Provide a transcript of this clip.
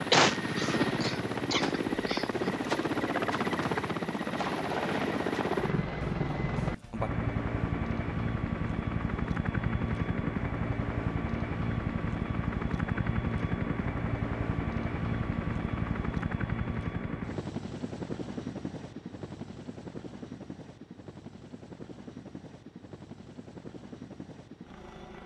(no speech)